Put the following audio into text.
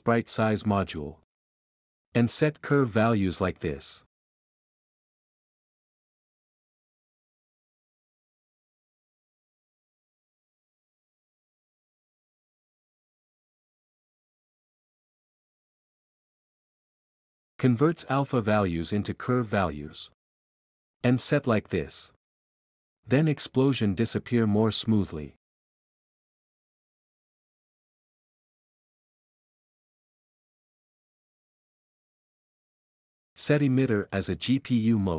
sprite size module. And set curve values like this. Converts alpha values into curve values. And set like this. Then explosion disappear more smoothly. Set emitter as a GPU mode.